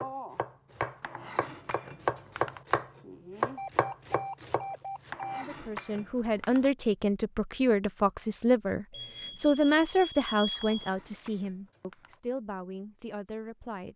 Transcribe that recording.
Oh. The person who had undertaken to procure the fox's liver. So the master of the house went out to see him. Still bowing, the other replied,